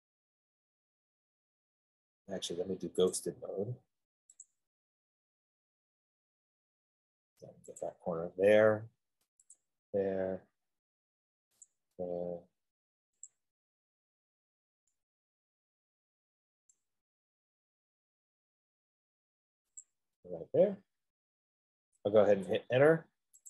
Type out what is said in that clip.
Actually, let me do ghosted mode. Get that corner there, there, there. Right there. I'll go ahead and hit enter.